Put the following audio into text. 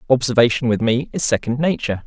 Observation with me is second nature.